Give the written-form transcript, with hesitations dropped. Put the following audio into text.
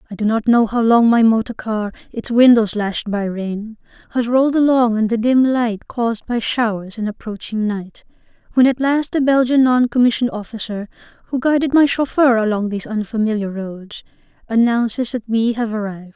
I do not know how long my motor car, its windows lashed by rain, has rolled along in the dim light caused by showers and approaching night, when at last the Belgian non-commissioned officer, who guided my chauffeur along these unfamiliar roads, announces that we have arrived.